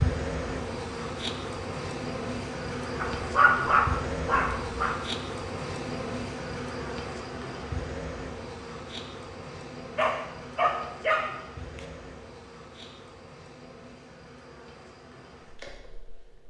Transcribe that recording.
(no speech)